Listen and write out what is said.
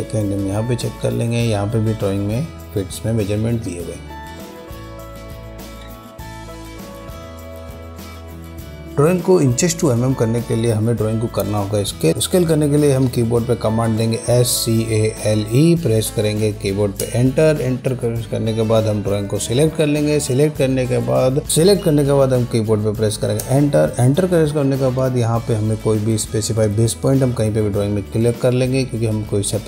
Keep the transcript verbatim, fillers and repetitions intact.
Second हम यहाँ पे चेक कर लेंगे, यहाँ पे भी ड्राइंग में फिट्स में मेजरमेंट दिए हुए। ड्राइंग को इंचेस टू एम एम करने के लिए हमें ड्राइंग को करना होगा स्केल। स्केल करने के लिए हम कीबोर्ड पे कमांड देंगे S C A L E, press करेंगे कीबोर्ड पे एंटर। एंटर करने के बाद हम ड्राइंग को सिलेक्ट कर लेंगे। सिलेक्ट करने के बाद सिलेक्ट करने के बाद हम कीबोर्ड पे प्रेस करेंगे एंटर। एंटर करने के बाद यहाँ पे हमें कोई भी स्पेसिफाई बेस पॉइंट हम कहीं पे भी ड्राइंग में क्लिक कर लेंगे, क्योंकि हम कोई